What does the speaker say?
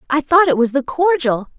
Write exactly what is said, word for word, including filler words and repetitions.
I thought it was the cordial.